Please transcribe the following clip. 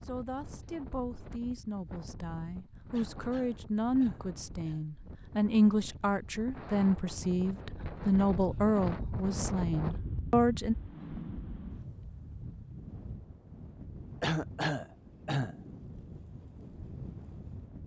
So thus did both these nobles die, whose courage none could stain. An English archer then perceived the noble Earl was slain. George and